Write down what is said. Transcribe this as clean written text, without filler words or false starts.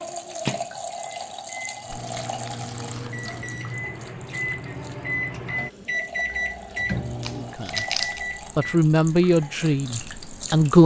Okay. But remember your dream and go